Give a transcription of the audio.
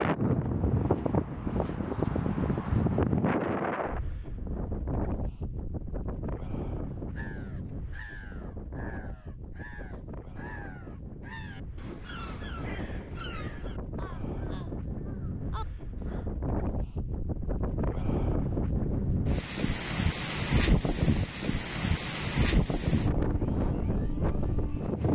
(no speech)